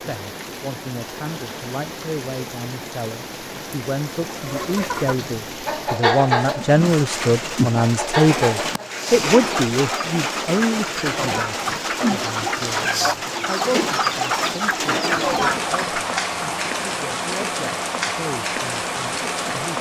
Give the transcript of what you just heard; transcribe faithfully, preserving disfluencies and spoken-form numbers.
Then, wanting a candle to light her way down the cellar, she went up to the east gable, to the one that generally stood on Anne's table. It would be if you'd only cultivate it. I wasn't something.